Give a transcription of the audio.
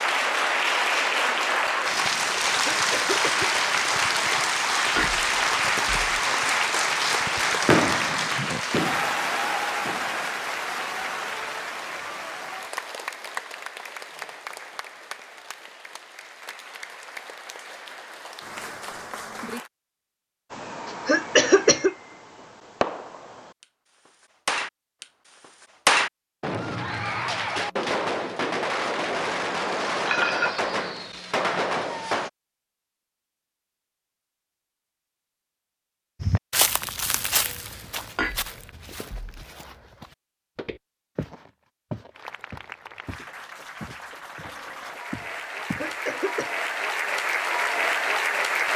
(no speech)